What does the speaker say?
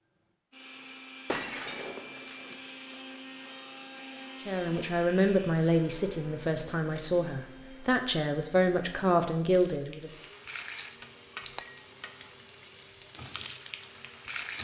chair in which I remembered my lady sitting the first time I saw her. That chair was very much carved and gilded with